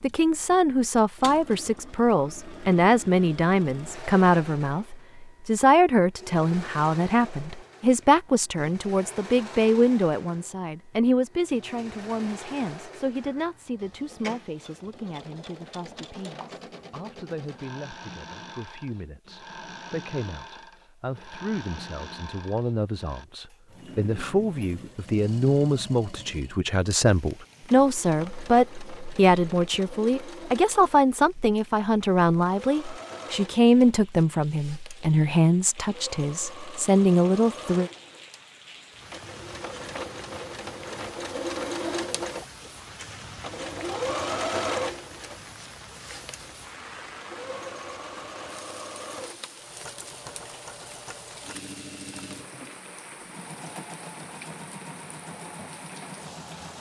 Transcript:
The king's son, who saw 5 or 6 pearls and as many diamonds come out of her mouth, desired her to tell him how that happened. His back was turned towards the big bay window at one side, and he was busy trying to warm his hands, so he did not see the 2 small faces looking at him through the frosty panes. After they had been left together for a few minutes, they came out and threw themselves into one another's arms, in the full view of the enormous multitude which had assembled. "No, sir, but," he added more cheerfully, "I guess I'll find something if I hunt around lively." She came and took them from him, and her hands touched his, sending a little thrill.